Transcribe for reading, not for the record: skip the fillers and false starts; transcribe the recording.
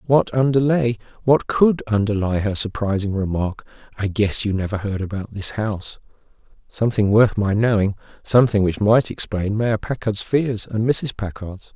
What could underlie her surprising remark, "I guess you never heard about this house"? Something worth my knowing, something which might explain Mayor Packard's fears and Mrs. Packard's.